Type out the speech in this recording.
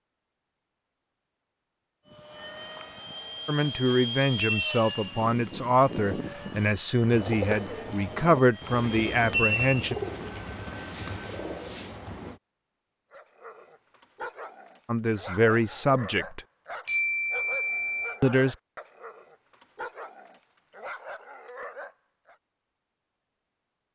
Determined to revenge himself upon its author, and as soon as he had recovered from the apprehension on this very subject, visitors